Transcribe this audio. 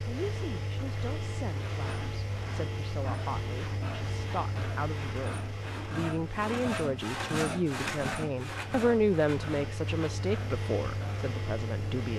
Lizzie chose don't send flowers, said Priscilla hotly. She stalked out of the room, leaving Patty and Georgie to review the campaign. Never knew them to make such a mistake before, said the president dubiously.